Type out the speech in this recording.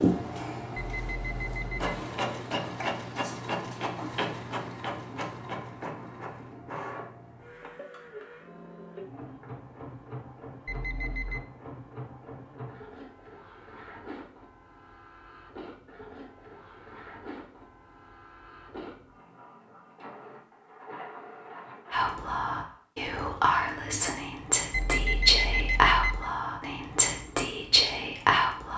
Outlaw. You are listening to DJ Outlaw.